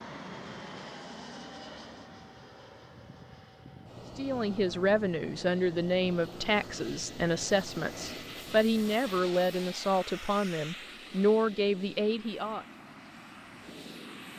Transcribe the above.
Stealing his revenues under the name of taxes and assessments, but he never led an assault upon them, nor gave the aid he ought.